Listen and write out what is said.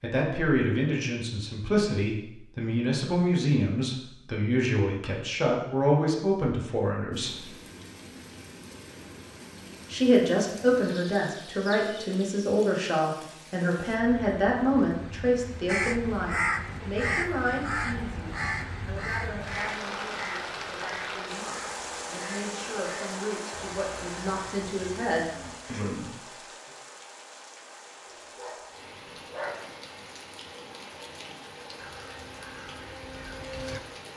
At that period of indigence and simplicity, the municipal museums, though usually kept shut, were always open to foreigners. She had just opened her desk to write to Mrs. Oldershaw, and her pen had that moment traced the opening line. Make your mind easy. I would rather have and made sure of some roots to what was knocked into his head.